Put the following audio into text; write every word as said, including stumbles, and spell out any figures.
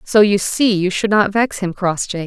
So you see, you should not vex him, Crossjay.